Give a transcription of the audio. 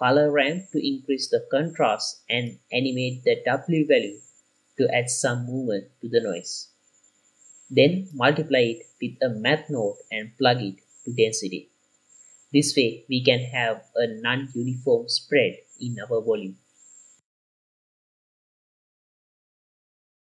color ramp to increase the contrast and animate the W value to add some movement to the noise. Then multiply it with a math node and plug it to density. This way we can have a non-uniform spread in our volume.